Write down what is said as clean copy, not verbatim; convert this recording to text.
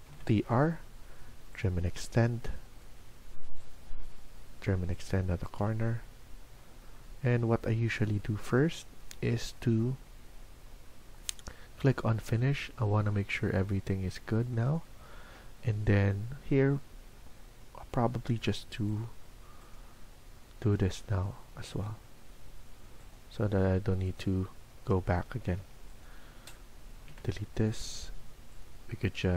TR, trim and extend at the corner. And what I usually do first is to click on finish. I want to make sure everything is good now, and then here I'll probably just do this now as well, so that I don't need to go back again. Delete this. We could just